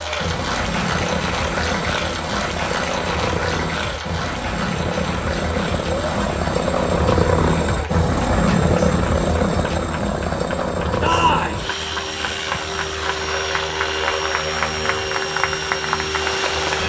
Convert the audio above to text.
(no speech)